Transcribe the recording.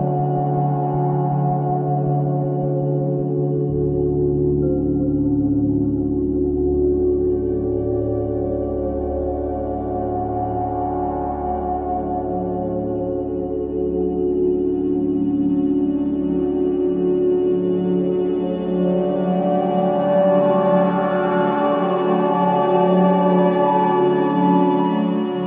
(no speech)